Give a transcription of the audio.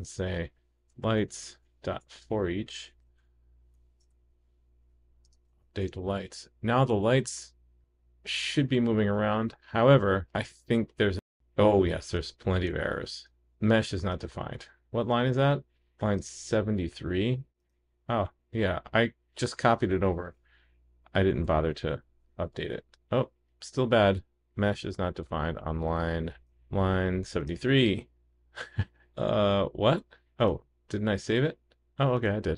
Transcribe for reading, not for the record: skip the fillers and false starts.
and say lights.forEach. Update the lights. Now the lights should be moving around. However, I think there's, oh yes, there's plenty of errors. Mesh is not defined. What line is that? Line 73. Oh, yeah, I just copied it over. I didn't bother to update it. Oh, still bad. Mesh is not defined on line 73. What? Oh, didn't I save it? Oh, okay, I did.